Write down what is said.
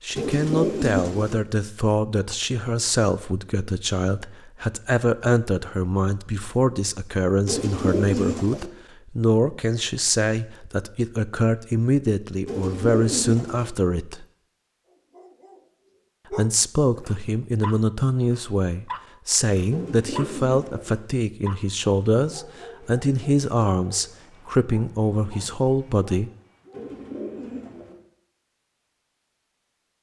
She cannot tell whether the thought that she herself would get a child had ever entered her mind before this occurrence in her neighborhood, nor can she say that it occurred immediately or very soon after it, and spoke to him in a monotonous way, saying that he felt a fatigue in his shoulders and in his arms, creeping over his whole body.